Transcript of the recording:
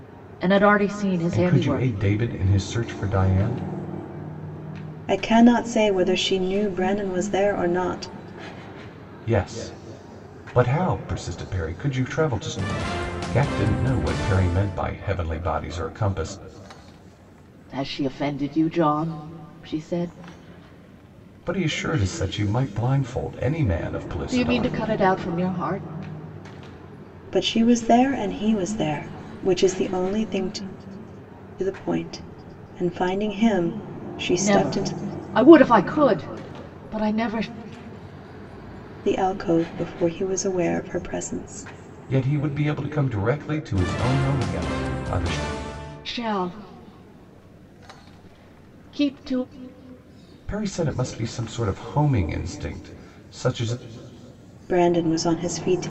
and had already seen his handiwork. Could you aid David in his search for Diane? I cannot say whether she knew Brandon was there or not. Yes. But how, persisted Perry, could you travel to... Gak didn't know what Perry meant by heavenly bodies or a compass. Has she offended you, John? She said. But he assured us that you might blindfold any man of Pellucidar. Do you mean to cut it out from your heart? But she was there and he was there, which is the only thing to the point. And finding him, she stepped into... I would if I could, but I never... the alcove before he was aware of her presence. Yet he would be able to come directly to his own home again. Shall. Keep to... Perry said it must be some sort of homing instinct, such as... Brandon was on his feet.